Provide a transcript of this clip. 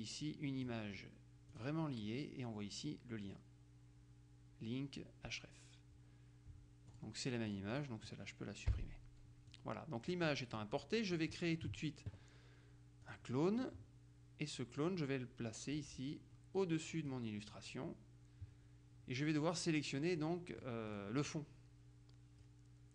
ici une image vraiment liée et on voit ici le lien. Link href. Donc c'est la même image, donc celle-là je peux la supprimer. Voilà, donc l'image étant importée, je vais créer tout de suite un clone. Et ce clone, je vais le placer ici au-dessus de mon illustration. Et je vais devoir sélectionner donc le fond.